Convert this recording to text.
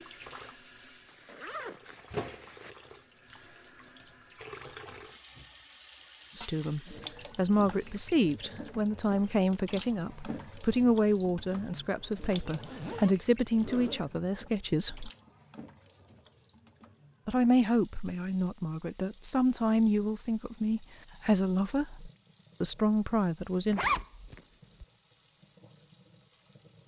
To them, as Margaret perceived when the time came for getting up, putting away water and scraps of paper, and exhibiting to each other their sketches. But I may hope, may I not, Margaret, that sometime you will think of me as a lover? The strong pride that was in